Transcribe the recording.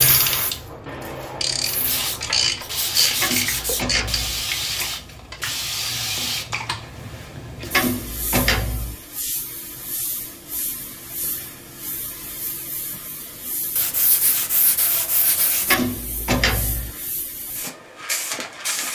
(no speech)